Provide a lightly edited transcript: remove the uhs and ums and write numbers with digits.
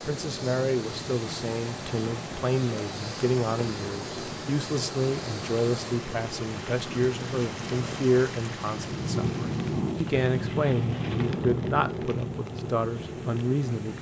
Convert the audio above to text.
Princess Mary was still the same timid, plain maiden, getting on in years, uselessly and joylessly passing the best years of her life in fear and constant suffering. He began explaining that he could not put up with his daughter's unreasonable